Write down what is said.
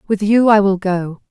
With you I will go.